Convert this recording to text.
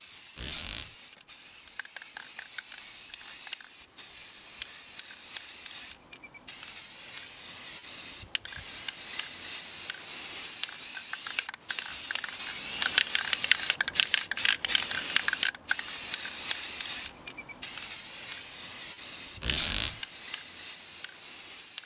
(no speech)